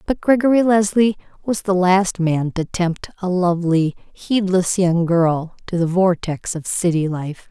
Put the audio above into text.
But Gregory Leslie was the last man to tempt a lovely, heedless young girl to the vortex of city life.